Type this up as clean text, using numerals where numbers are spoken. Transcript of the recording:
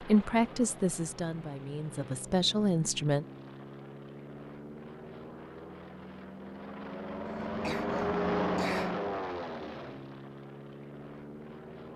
In practice, this is done by means of a special instrument.